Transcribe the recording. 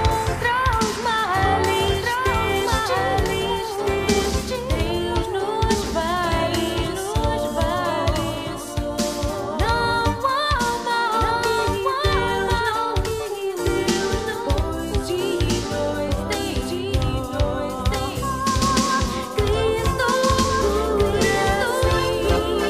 (no speech)